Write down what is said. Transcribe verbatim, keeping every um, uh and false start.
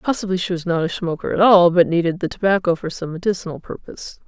Possibly she was not a smoker at all, but needed the tobacco for some medicinal purpose.